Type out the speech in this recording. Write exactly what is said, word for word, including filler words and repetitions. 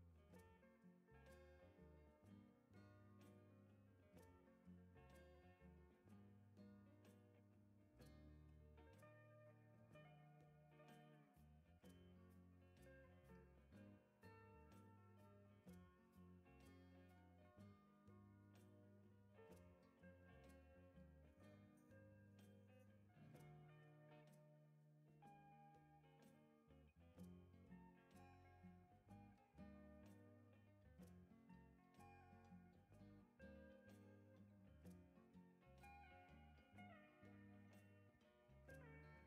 (no speech)